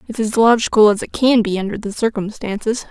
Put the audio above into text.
It's as logical as it can be under the circumstances.